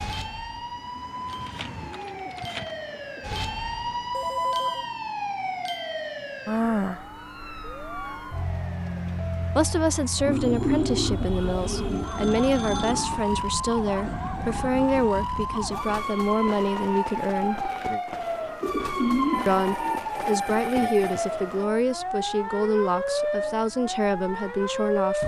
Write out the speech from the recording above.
Ah. Most of us had served an apprenticeship in the mills, and many of our best friends were still there, preferring their work because it brought them more money than we could earn. Gone, as brightly hued as if the glorious, bushy, golden locks of 1,000 cherubim had been shorn off